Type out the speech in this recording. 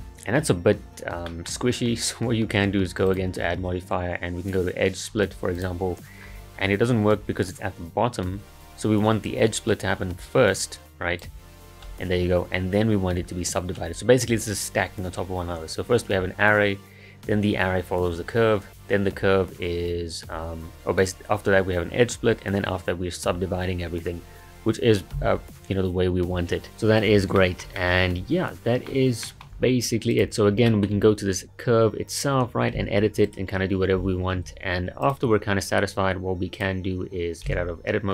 And that's a bit squishy, so what you can do is go again to add modifier, and we can go to edge split, for example, and it doesn't work because it's at the bottom, so we want the edge split to happen first, right? And there you go, and then we want it to be subdivided. So basically this is stacking on top of one another. So first we have an array, then the array follows the curve, then the curve is, basically after that we have an edge split, and then after that we're subdividing everything, which is, you know, the way we want it. So that is great, and yeah, that is basically it. So again, we can go to this curve itself, right, and edit it and kind of do whatever we want. And after we're kind of satisfied, what we can do is get out of edit mode.